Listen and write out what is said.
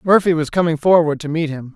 Murphy was coming forward to meet him.